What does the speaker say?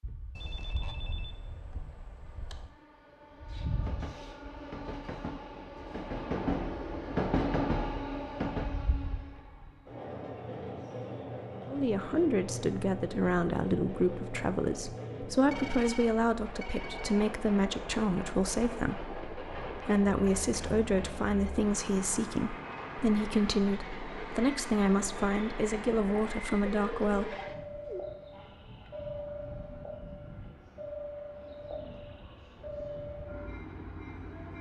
Only 100 stood gathered around our little group of travelers, so I propose we allow Dr. Pipt to make the magic charm which will save them, and that we assist Ojo to find the things he is seeking. Then he continued, "The next thing I must find is a gill of water from a dark well."